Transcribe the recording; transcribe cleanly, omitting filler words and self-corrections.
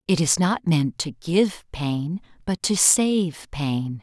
It is not meant to give pain, but to save pain.